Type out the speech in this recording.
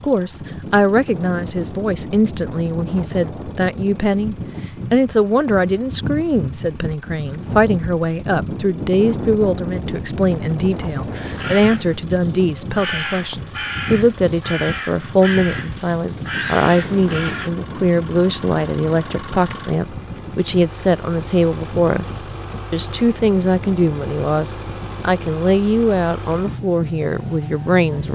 Of course, I recognized his voice instantly when he said, "That you, Penny?" "And it's a wonder I didn't scream," said Penny Crain, fighting her way up through dazed bewilderment to explain in detail, in answer to Dundee's pelting questions. We looked at each other for a full minute in silence, our eyes meeting in the queer bluish light of the electric pocket lamp which he had set on the table before us. "There's two things I can do, Moneylaws. I can lay you out on the floor here with your brains